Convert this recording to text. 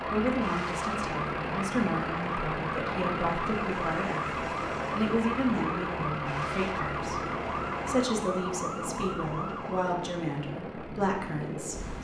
Over the long-distance telephone, Mr. Morgan reported that he had bought the required outfit, and it was even then being ordered by freight cars, such as the leaves of the speed willow, wild germander, black currants,